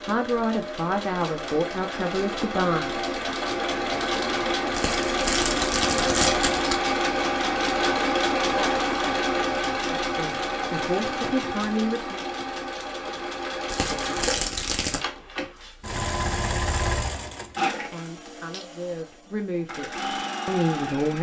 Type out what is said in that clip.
Hard ride of 5 hours brought our travellers to Barnes. The horse took his time in return. And unobserved removed it.